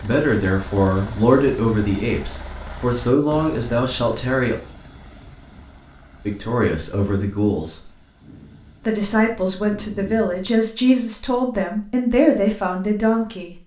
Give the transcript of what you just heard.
Better, therefore, lord it over the apes, for so long as thou shalt tarry victorious over the ghouls. The disciples went to the village as Jesus told them, and there they found a donkey,